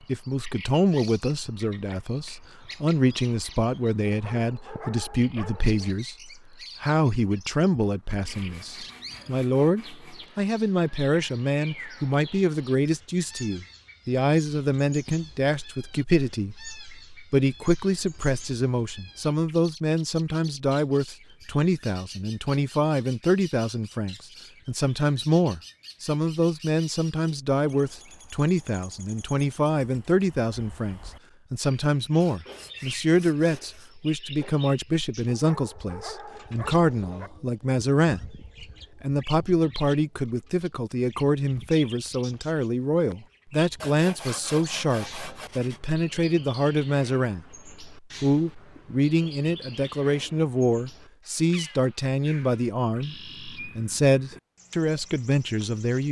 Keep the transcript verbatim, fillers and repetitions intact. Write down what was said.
If Mousqueton were with us, observed Athos, on reaching the spot where they had had a dispute with the paviers, how he would tremble at passing this. My lord, I have in my parish a man who might be of the greatest use to you. The eyes of the mendicant dashed with cupidity, but he quickly suppressed his emotion. Some of those men sometimes die worth twenty thousand and twenty-five and thirty thousand francs, and sometimes more. Some of those men sometimes die worth twenty thousand and twenty-five and thirty thousand francs, and sometimes more. Monsieur de Retz wished to become archbishop in his uncle's place, and cardinal, like Mazarin, and the popular party could with difficulty accord him favors so entirely royal. That glance was so sharp that it penetrated the heart of Mazarin, who, reading in it a declaration of war, seized D'Artagnan by the arm and said, "Picturesque adventures of their youth."